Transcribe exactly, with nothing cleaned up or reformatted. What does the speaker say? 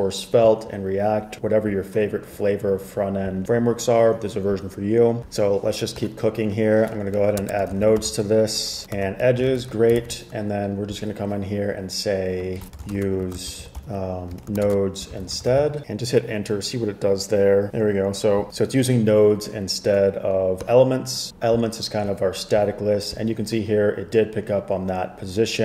or Svelte and React, whatever your favorite flavor of front-end frameworks are, there's a version for you. So let's just keep cooking here. I'm gonna go ahead and add nodes to this and edges, great. And then we're just gonna come in here and say, use Um, nodes instead, and just hit enter, see what it does there. There we go. So, so it's using nodes instead of elements. Elements is kind of our static list, and you can see here it did pick up on that position.